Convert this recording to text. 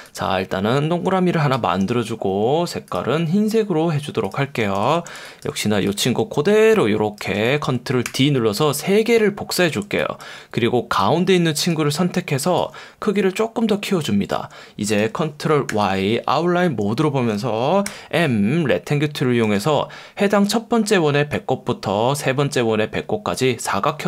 자, 일단은 동그라미를 하나 만들어주고 색깔은 흰색으로 해주도록 할게요. 역시나 이 친구 그대로 이렇게 컨트롤 D 눌러서 3개를 복사해 줄게요. 그리고 가운데 있는 친구를 선택해서 크기를 조금 더 키워줍니다. 이제 컨트롤 Y 아웃라인 모드로 보면서 M 레탱글 툴을 이용해서 해당 첫 번째 원의 배꼽부터 세 번째 원의 배꼽까지 사각형